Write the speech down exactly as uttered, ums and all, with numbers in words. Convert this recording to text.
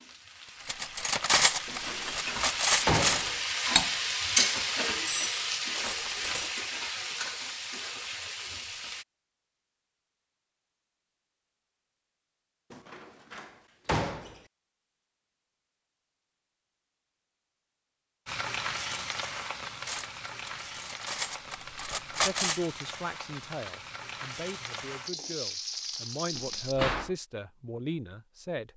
Second daughter's flaxen tail, and bade her be a good girl, and mind what her sister, Morlina, said.